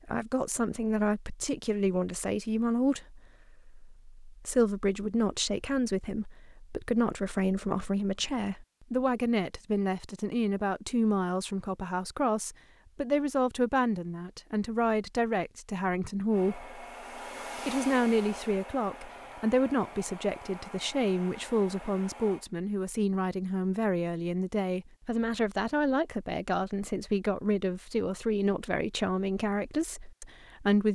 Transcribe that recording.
I've got something that I particularly want to say to you, my lord." Silverbridge would not shake hands with him, but could not refrain from offering him a chair. The wagonette had been left at an inn about 2 miles from Copperhouse Cross, but they resolved to abandon that and to ride direct to Harrington Hall. It was now nearly 3 o'clock, and they would not be subjected to the shame which falls upon sportsmen who are seen riding home very early in the day. "For the matter of that, I like the Bear Garden since we got rid of 2 or 3 not very charming characters," and with